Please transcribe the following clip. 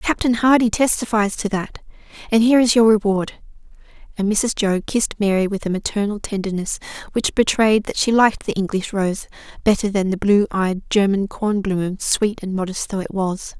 Captain Hardy testifies to that, and here is your reward." And Mrs. Joe kissed Mary with a maternal tenderness which betrayed that she liked the English rose better than the blue-eyed German cornbloom, sweet and modest though it was.